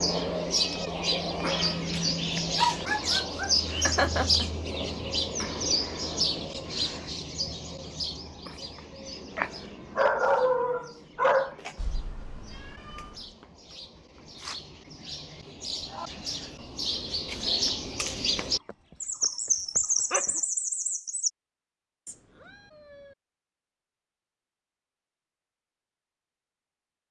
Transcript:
(no speech)